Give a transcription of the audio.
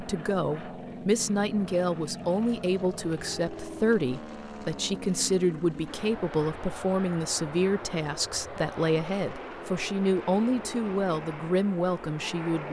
to go, Miss Nightingale was only able to accept 30 that she considered would be capable of performing the severe tasks that lay ahead, for she knew only too well the grim welcome she would